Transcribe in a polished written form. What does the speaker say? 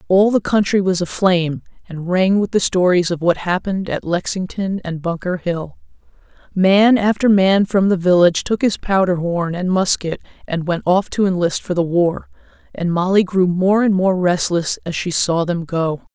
All the country was aflame and rang with the stories of what happened at Lexington and Bunker Hill. Man after man from the village took his powder horn and musket and went off to enlist for the war, and Molly grew more and more restless as she saw them go.